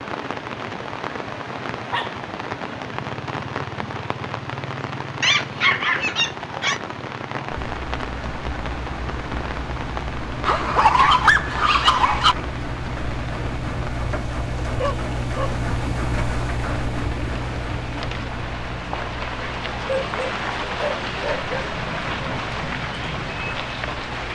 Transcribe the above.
(no speech)